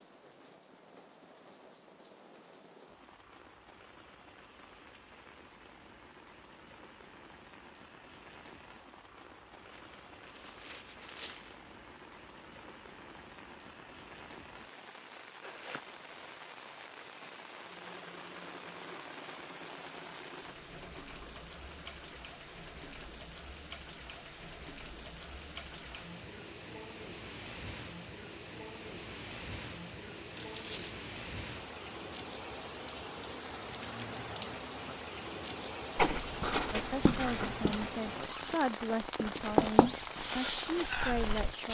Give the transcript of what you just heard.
God bless you, Charlie. A sweet bright let